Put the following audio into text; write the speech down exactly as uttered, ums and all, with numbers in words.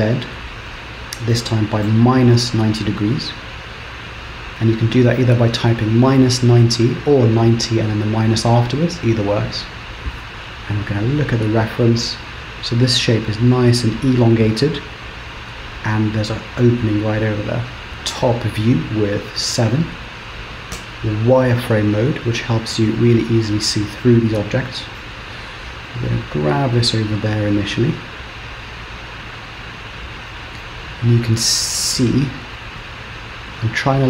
this time by minus ninety degrees. And you can do that either by typing minus ninety or ninety and then the minus afterwards, either works. And we're going to look at the reference. So this shape is nice and elongated, and there's an opening right over there. Top view with seven. Wireframe mode, which helps you really easily see through these objects. I'm going to grab this over there initially. And you can see I'm trying to